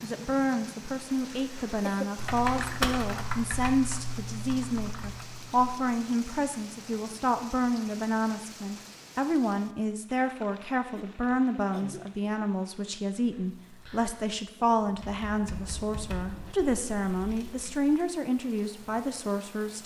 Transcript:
As it burns, the person who ate the banana falls ill and sends to the disease maker, offering him presents if he will stop burning the banana skin. Everyone is therefore careful to burn the bones of the animals which he has eaten, lest they should fall into the hands of a sorcerer. After this ceremony, the strangers are introduced by the sorcerers